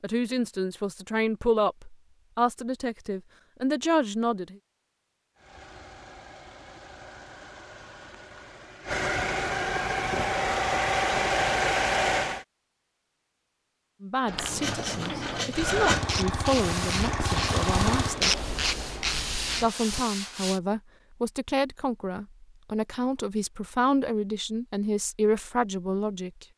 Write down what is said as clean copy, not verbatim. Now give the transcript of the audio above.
at whose instance was the train pull up?" asked the detective, and the judge nodded. Bad citizens, if he's not actually following the maxims of our master. La Fontaine, however, was declared conqueror on account of his profound erudition and his irrefragable logic.